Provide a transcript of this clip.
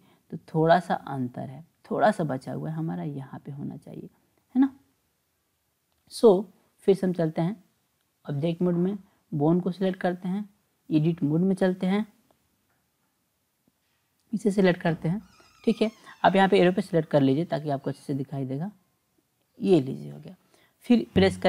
तो थोड़ा सा अंतर है, थोड़ा सा बचा हुआ है हमारा, यहाँ पे होना चाहिए, है ना। सो फिर से हम चलते हैं ऑब्जेक्ट मोड में, बोन को सिलेक्ट करते हैं, एडिट मोड में चलते हैं, इसे सिलेक्ट करते हैं, ठीक है। आप यहाँ पे एरो पे सिलेक्ट कर लीजिए ताकि आपको अच्छे से दिखाई देगा, ये लीजिए हो गया। फिर प्रेस कर